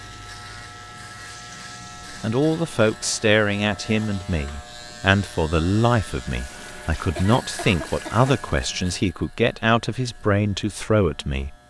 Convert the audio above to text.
and all the folks staring at him and me, and for the life of me I could not think what other questions he could get out of his brain to throw at me.